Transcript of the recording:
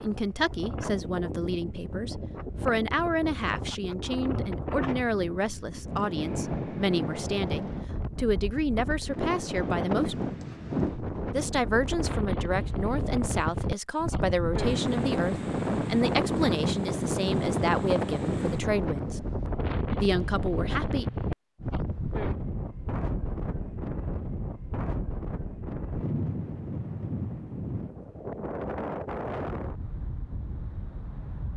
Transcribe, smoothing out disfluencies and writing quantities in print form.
In Kentucky, says one of the leading papers, for an hour and a half she enchained an ordinarily restless audience, many were standing, to a degree never surpassed here by the most. This divergence from a direct north and south is caused by the rotation of the Earth, and the explanation is the same as that we have given for the trade winds. The young couple were happy.